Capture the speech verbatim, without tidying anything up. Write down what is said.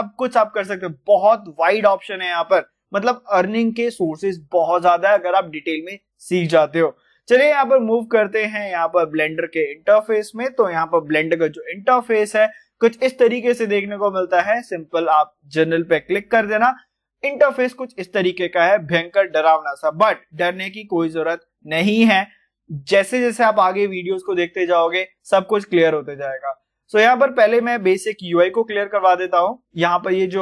सब कुछ आप कर सकते हो, बहुत वाइड ऑप्शन है यहाँ पर, मतलब अर्निंग के सोर्सेज बहुत ज्यादा है अगर आप डिटेल में सीख जाते हो। चलिए यहाँ पर मूव करते हैं यहाँ पर ब्लेंडर के इंटरफेस में। तो यहाँ पर ब्लेंडर का जो इंटरफेस है कुछ इस तरीके से देखने को मिलता है। सिंपल आप जनरल पे क्लिक कर देना, इंटरफेस कुछ इस तरीके का है, भयंकर डरावना सा, बट डरने की कोई जरूरत नहीं है। जैसे जैसे आप आगे वीडियोस को देखते जाओगे सब कुछ क्लियर होते जाएगा। सो so, यहाँ पर पहले मैं बेसिक यूआई को क्लियर करवा देता हूँ। यहाँ पर ये जो